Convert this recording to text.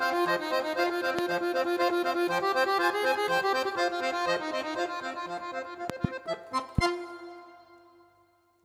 (no speech)